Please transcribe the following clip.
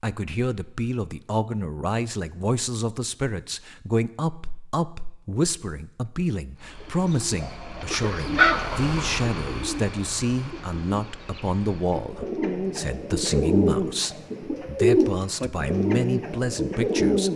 I could hear the peal of the organ arise like voices of the spirits, going up, up, whispering, appealing, promising, assuring. These shadows that you see are not upon the wall, said the Singing Mouse. There passed by many pleasant pictures